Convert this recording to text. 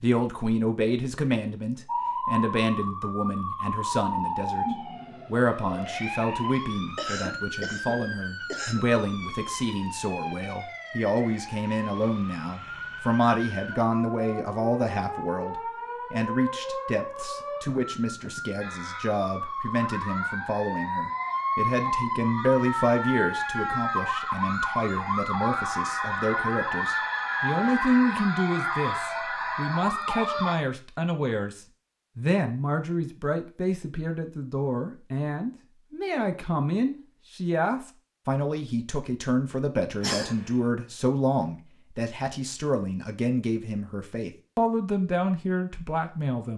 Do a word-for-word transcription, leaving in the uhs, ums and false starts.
The old queen obeyed his commandment and abandoned the woman and her son in the desert, whereupon she fell to weeping for that which had befallen her, and wailing with exceeding sore wail. He always came in alone now, for Madi had gone the way of all the half-world, and reached depths to which Mister Skaggs's job prevented him from following her. It had taken barely five years to accomplish an entire metamorphosis of their characters. The only thing we can do is this. We must catch Myers unawares. Then Marjorie's bright face appeared at the door, and, "May I come in?" she asked. Finally he took a turn for the better that endured so long that Hattie Sterling again gave him her faith. Followed them down here to blackmail them.